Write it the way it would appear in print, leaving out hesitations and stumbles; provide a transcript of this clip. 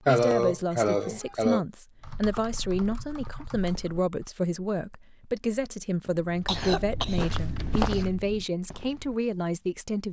These turbos lasted for 6 months, and the Viceroy not only complimented Roberts for his work, but gazetted him for the rank of brevet major. Indian invasions came to realize the extent of